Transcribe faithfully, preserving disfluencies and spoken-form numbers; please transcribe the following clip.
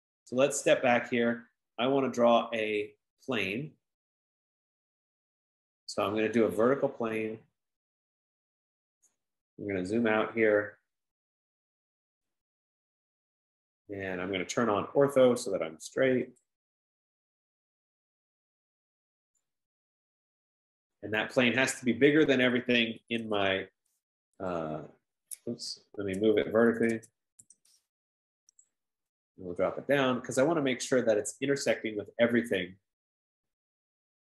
So let's step back here. I want to draw a plane. So I'm going to do a vertical plane. I'm going to zoom out here. And I'm going to turn on ortho so that I'm straight. And that plane has to be bigger than everything in my, uh, oops, let me move it vertically. We'll drop it down because I want to make sure that it's intersecting with everything